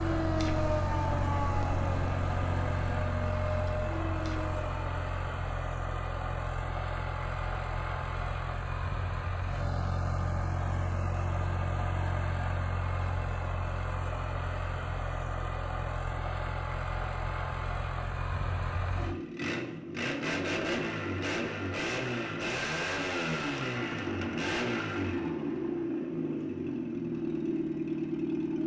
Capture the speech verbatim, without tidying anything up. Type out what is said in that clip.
(no speech)